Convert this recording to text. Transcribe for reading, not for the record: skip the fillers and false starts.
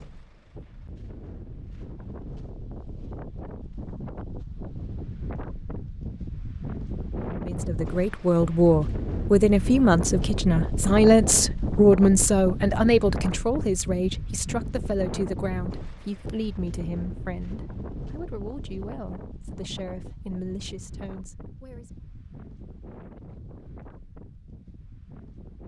Of the Great World War. Within a few months of Kitchener, silenced, Rodman so, and unable to control his rage, he struck the fellow to the ground. "You lead me to him, friend." "I would reward you well," said the sheriff in malicious tones. "Where is